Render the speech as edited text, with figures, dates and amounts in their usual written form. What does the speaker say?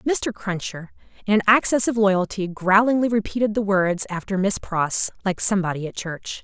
Mr. Cruncher, in an access of loyalty, growlingly repeated the words after Miss Pross, like somebody at church.